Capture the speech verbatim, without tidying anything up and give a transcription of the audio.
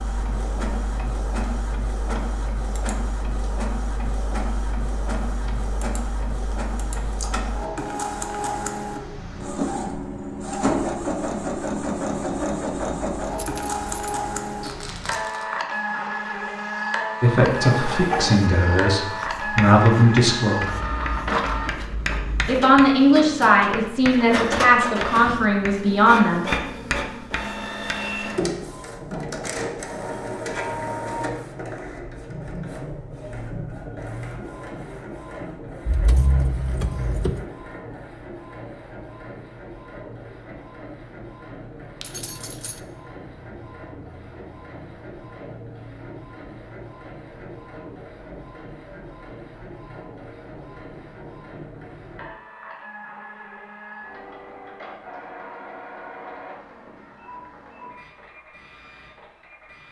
The effect of fixing doors rather than disc lock. If on the English side it seemed that the task of conquering was beyond them,